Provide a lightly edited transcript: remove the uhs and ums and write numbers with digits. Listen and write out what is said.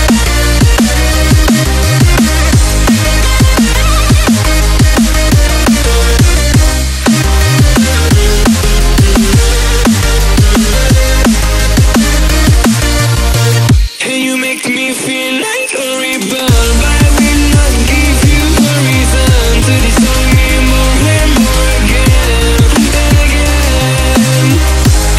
(no speech)